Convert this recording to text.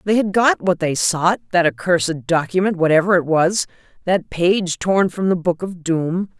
They had got what they sought, that accursed document, whatever it was, that page torn from the Book of Doom.